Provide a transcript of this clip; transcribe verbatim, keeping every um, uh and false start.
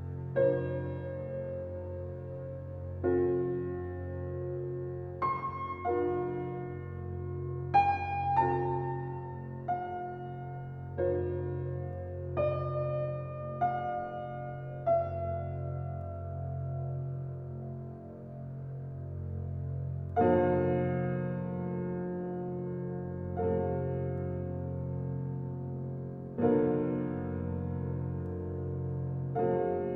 (no speech)